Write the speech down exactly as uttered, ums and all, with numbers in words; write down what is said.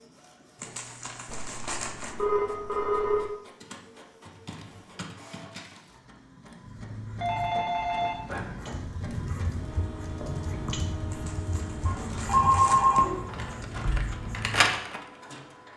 (no speech)